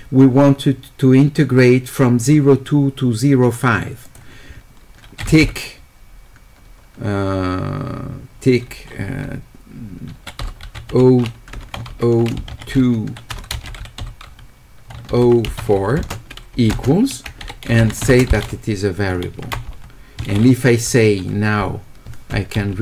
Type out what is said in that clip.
we wanted to integrate from 0.2 to 0.5. Take O2 O4 equals, and say that it is a variable. And if I say now I can